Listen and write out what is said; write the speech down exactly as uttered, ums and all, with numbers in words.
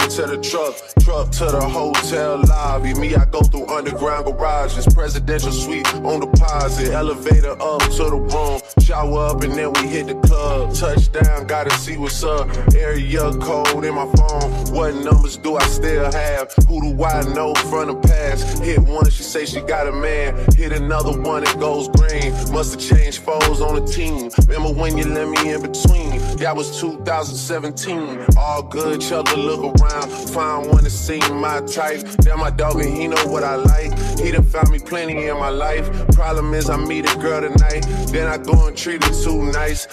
to the truck, truck to the hotel lobby. Me, I go through underground garages, presidential suite on deposit, elevator up to the room, shower up and then we hit the club. Touchdown, gotta see what's up. Area code in my phone. What numbers do I still have? Who do I know from the past? Hit one, she say she got a man. Hit another one, it goes green. Must have changed foes on the team. Remember when you let me in between? That was two thousand seventeen. All good, chugga, look around. Find one that seem my type. Damn, my dog and he know what I like. He done found me plenty in my life. Problem is I meet a girl tonight, then I go and treat her too nice.